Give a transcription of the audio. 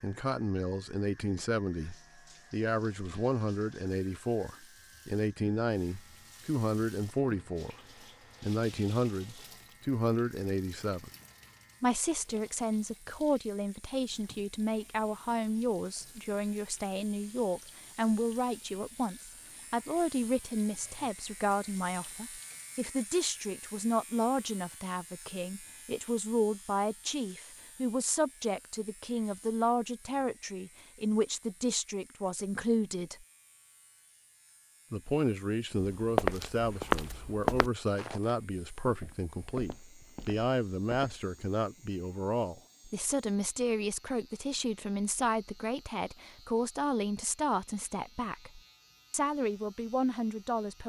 and cotton mills in 1870. The average was 184. In 1890, 244. In 1900, 287. My sister extends a cordial invitation to you to make our home yours during your stay in New York, and will write you at once. I've already written Miss Tebbs regarding my offer. If the district was not large enough to have a king, it was ruled by a chief, who was subject to the king of the larger territory in which the district was included. The point is reached in the growth of establishments, where oversight cannot be as perfect and complete. The eye of the master cannot be over all. This sudden mysterious croak that issued from inside the great head caused Arline to start and step back. Salary will be $100 per